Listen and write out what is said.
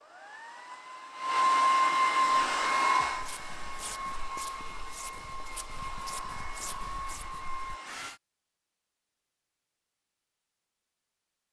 (no speech)